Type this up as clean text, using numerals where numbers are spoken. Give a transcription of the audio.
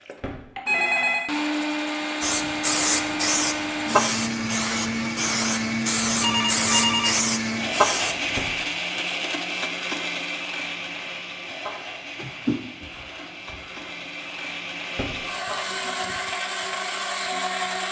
(no speech)